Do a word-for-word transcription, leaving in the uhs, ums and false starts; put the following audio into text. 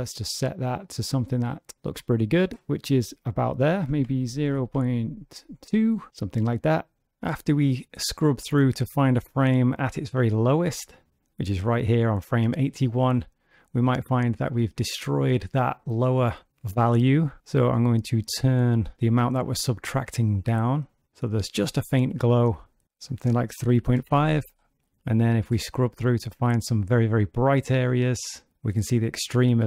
Let's just set that to something that looks pretty good, which is about there, maybe zero point two, something like that. After we scrub through to find a frame at its very lowest, which is right here on frame eighty-one, we might find that we've destroyed that lower value. So I'm going to turn the amount that we're subtracting down. So there's just a faint glow, something like three point five. And then if we scrub through to find some very, very bright areas, we can see the extreme